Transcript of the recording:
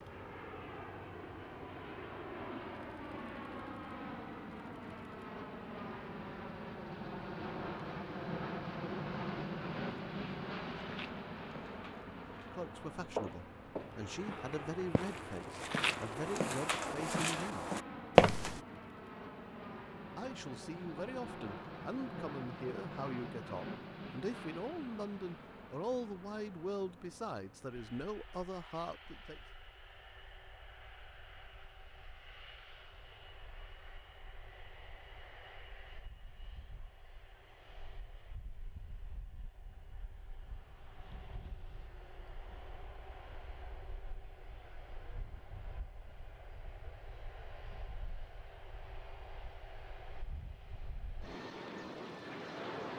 Cloaks were fashionable, and she had a very red face. A very red face indeed. I shall see you very often, and come and hear how you get on. And if in all London, or all the wide world besides, there is no other heart that takes...